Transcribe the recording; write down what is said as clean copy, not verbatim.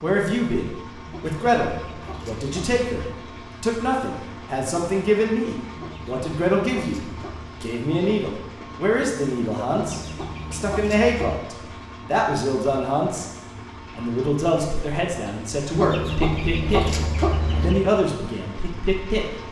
Where have you been? With Gretel. What did you take her? Took nothing. Had something given me. What did Gretel give you? Gave me a needle. Where is the needle, Hans? Stuck in the hay cart. That was ill done, Hans. And the little doves put their heads down and set to work. Pick, pick, pick. And then the others began. Pick, pick, pick.